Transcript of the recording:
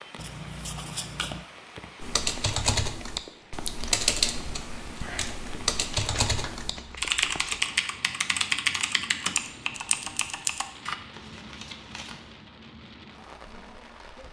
(no speech)